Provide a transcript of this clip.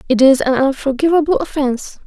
It is an unforgivable offense.